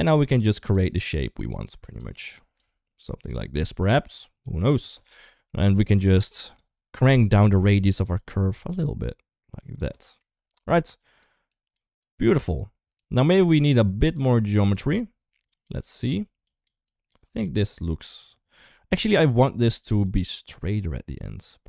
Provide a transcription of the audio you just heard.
And now we can just create the shape we want, pretty much. Something like this, perhaps. Who knows? And we can just crank down the radius of our curve a little bit, like that. Right? Beautiful. Now maybe we need a bit more geometry. Let's see. I think this looks... Actually, I want this to be straighter at the end.